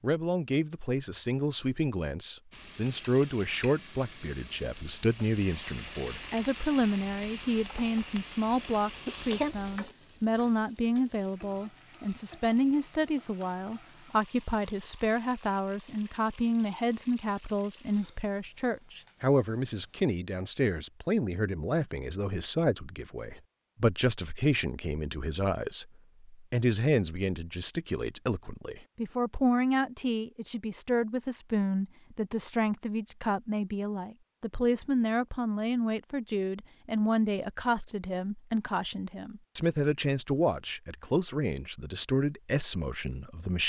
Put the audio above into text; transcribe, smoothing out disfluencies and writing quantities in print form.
Reblong gave the place a single sweeping glance, then strode to a short, black-bearded chap who stood near the instrument board. As a preliminary, he obtained some small blocks of freestone, metal not being available, and suspending his studies a while, occupied his spare half-hours in copying the heads and capitals in his parish church. However, Mrs. Kinney downstairs plainly heard him laughing as though his sides would give way. But justification came into his eyes, and his hands began to gesticulate eloquently. Before pouring out tea, it should be stirred with a spoon, that the strength of each cup may be alike. The policeman thereupon lay in wait for Jude, and one day accosted him and cautioned him. Smith had a chance to watch, at close range, the distorted S motion of the machine.